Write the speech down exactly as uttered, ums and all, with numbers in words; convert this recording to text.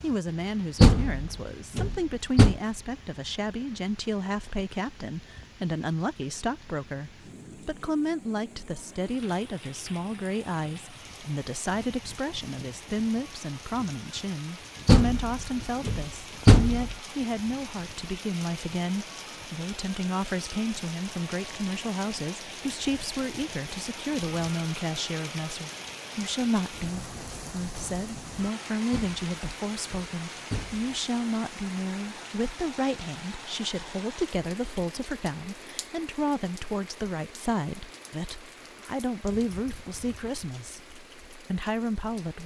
He was a man whose appearance was something between the aspect of a shabby, genteel half-pay captain and an unlucky stockbroker. But Clement liked the steady light of his small gray eyes and the decided expression of his thin lips and prominent chin. Clement Austin felt this, and yet he had no heart to begin life again, though tempting offers came to him from great commercial houses whose chiefs were eager to secure the well-known cashier of Messer. "You shall not be," Ruth said, more firmly than she had before spoken. "You shall not be, Mary." With the right hand she should hold together the folds of her gown and draw them towards the right side. "But I don't believe Ruth will see Christmas." And Hiram Powlett